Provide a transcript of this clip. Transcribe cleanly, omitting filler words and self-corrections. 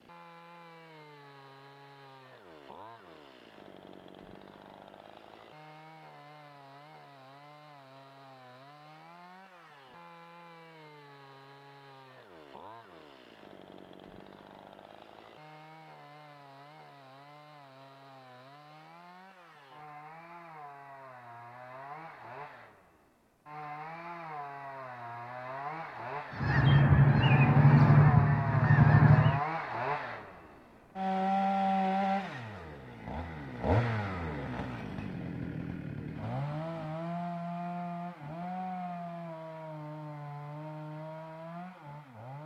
(no speech)